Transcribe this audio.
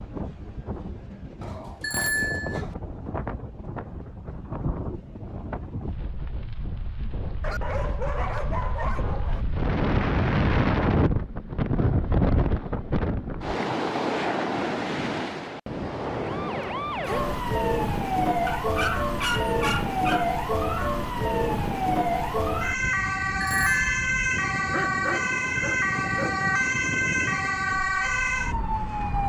(no speech)